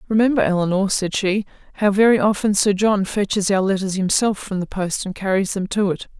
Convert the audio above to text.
Remember, Eleanor, said she, how very often Sir John fetches our letters himself from the post and carries them to it.